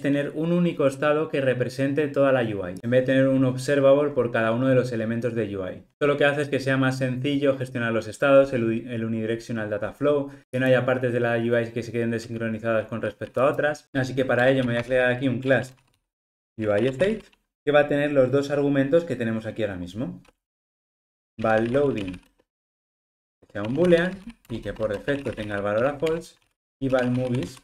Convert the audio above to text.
tener un único estado que represente toda la UI, en vez de tener un observable por cada uno de los elementos de UI. Esto lo que hace es que sea más sencillo gestionar los estados, el unidirectional data flow, que no haya partes de la UI que se queden desincronizadas con respecto a otras. Así que para ello me voy a crear aquí un class UIState que va a tener los dos argumentos que tenemos aquí ahora mismo. valLoading, que sea un boolean y que por defecto tenga el valor a false, y valMovies,